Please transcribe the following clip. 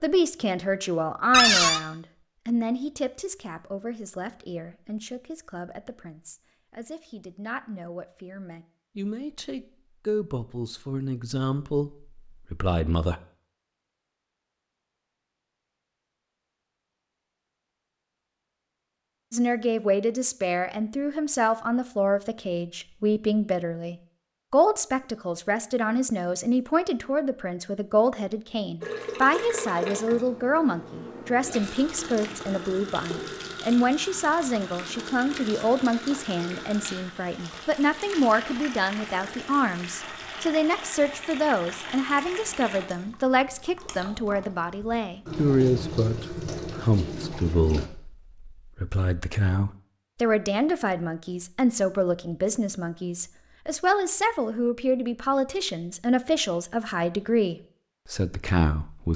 The beast can't hurt you while I'm around." And then he tipped his cap over his left ear and shook his club at the prince, as if he did not know what fear meant. "You may take Gobobbles for an example," replied Mother. The prisoner gave way to despair and threw himself on the floor of the cage, weeping bitterly. Gold spectacles rested on his nose, and he pointed toward the prince with a gold-headed cane. By his side was a little girl monkey, dressed in pink skirts and a blue bonnet. And when she saw Zingle, she clung to the old monkey's hand and seemed frightened. But nothing more could be done without the arms. So they next searched for those, and having discovered them, the legs kicked them to where the body lay. "Curious but comfortable," replied the cow. There were dandified monkeys and sober-looking business monkeys, as well as several who appeared to be politicians and officials of high degree, said the cow.